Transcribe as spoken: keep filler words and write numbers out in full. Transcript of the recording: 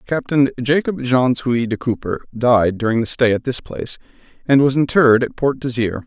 Captain Jacob Jean Suy de Cooper died during the stay at this place, and was interred at Port Desire,